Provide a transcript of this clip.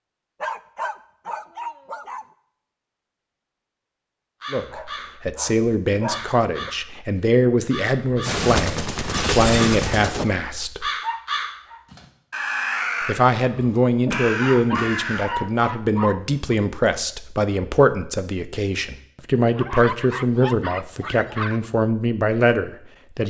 Look at Sailor Ben's cottage, and there was the Admiral's flag, flying at half-mast. If I had been going into a real engagement, I could not have been more deeply impressed by the importance of the occasion. After my departure from Rivermouth, the captain informed me by letter that